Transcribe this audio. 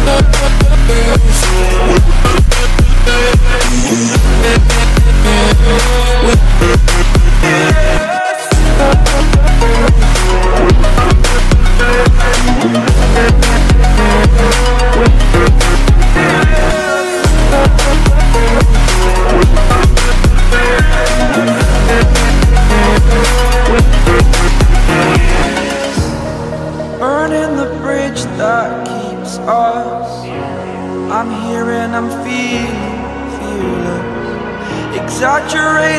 Burning the bridge that keeps us. I'm here and I'm feeling fearless. Exaggerate